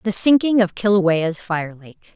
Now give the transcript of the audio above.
The sinking of Kilauea's Fire Lake.